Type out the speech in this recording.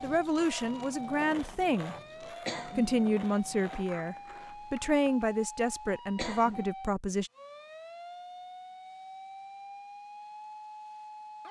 The revolution was a grand thing, continued Monsieur Pierre, betraying by this desperate and provocative proposition